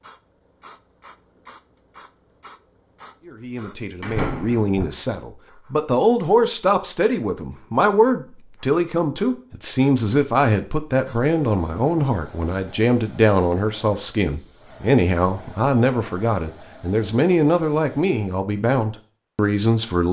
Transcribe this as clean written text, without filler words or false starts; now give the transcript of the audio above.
Here he imitated a man reeling in his saddle, but the old horse stopped steady with him, my word, till he come to. It seems as if I had put that brand on my own heart when I jammed it down on her soft skin. Anyhow, I never forgot it, and there's many another like me, I'll be bound. Reasons for